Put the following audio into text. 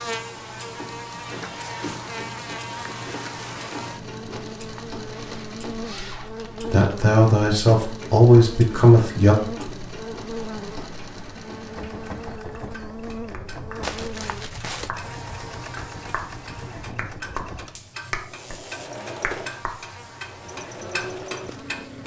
That thou thyself always becometh young.